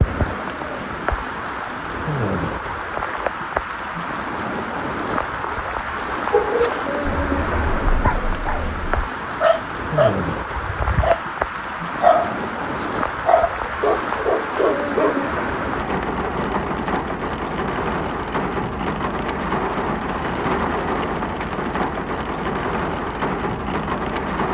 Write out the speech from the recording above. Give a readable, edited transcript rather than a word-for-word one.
(no speech)